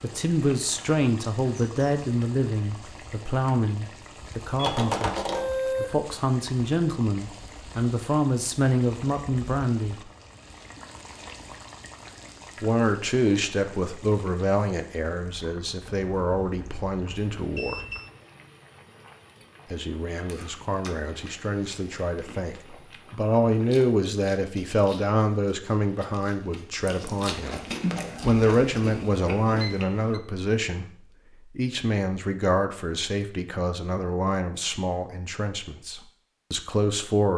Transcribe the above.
The timbers strain to hold the dead and the living, the ploughman, the carpenter, the fox-hunting gentleman, and the farmers smelling of mutton brandy. One or two step with over-valiant airs as if they were already plunged into war. As he ran with his comrades, he strenuously tried to think. But all he knew was that if he fell down, those coming behind would tread upon him. When the regiment was aligned in another position, each man's regard for his safety caused another line of small entrenchments. It was close forward.